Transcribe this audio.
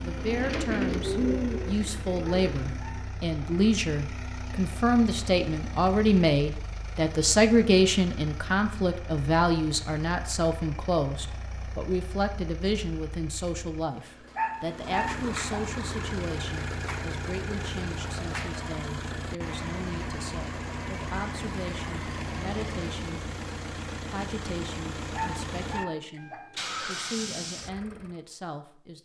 The bare terms useful labor and leisure confirm the statement already made that the segregation and conflict of values are not self-enclosed, but reflect a division within social life, that the actual social situation has greatly changed since his day, there is no need to say. With observation, meditation, cogitation, and speculation proceed as an end in itself is